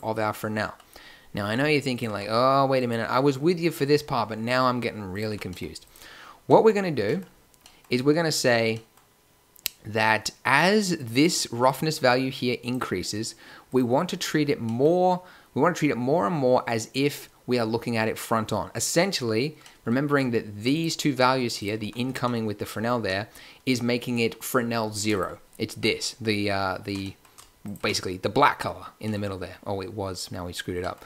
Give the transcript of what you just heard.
of our Fresnel. Now, I know you're thinking like, oh, wait a minute, I was with you for this part, but now I'm getting really confused. What we're going to do is we're going to say that as this roughness value here increases, we want to treat it more and more as if we are looking at it front on. Essentially, remembering that these two values here, the incoming with the Fresnel there, is making it Fresnel 0. It's this, basically the black color in the middle there. Oh, it was, now we screwed it up.